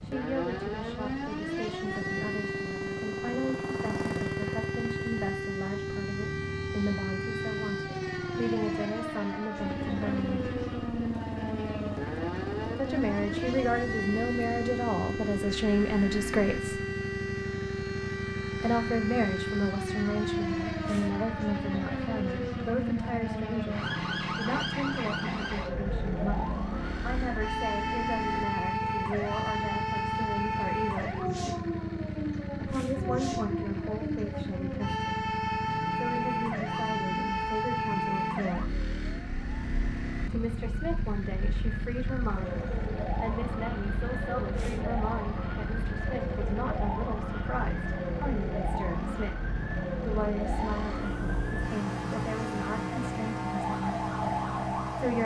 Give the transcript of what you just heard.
She yielded to the shock protestations of the others, however, and finally consented that her husband should invest a large part of it in the bonds he so wanted, leaving a generous sum in the bank in her name. Such a marriage he regarded as no marriage at all, but as a shame and a disgrace. An offer of marriage from a Western ranchman and another from a Vermont farmer, both entire strangers, did not tend to lessen the contribution of money. I never say it doesn't matter if war or death or sin or evil. Upon this one point your whole faith shall be tested. So it has been decided in the sacred council of prayer. To Mr. Smith one day she freed her mind, and Miss Maggie so seldom freed her mind that Mr. Smith was not a little surprised. Mr. Smith. The lawyer smiled and his hand, but there was an odd constraint in his eye. So your